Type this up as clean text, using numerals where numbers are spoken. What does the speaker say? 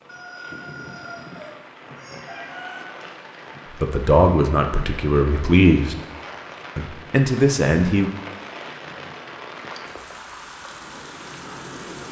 But the dog was not particularly pleased, and to this end he